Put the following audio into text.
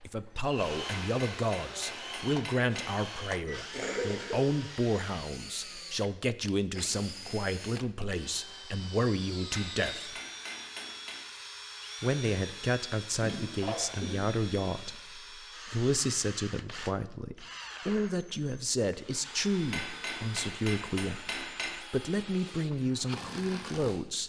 If Apollo and the other gods will grant our prayer, your own boarhounds shall get you into some quiet little place and worry you to death. When they had got outside the gates and the outer yard, Ulysses said to them quietly, "All that you have said is true," answered Euryclea, "but let me bring you some clean clothes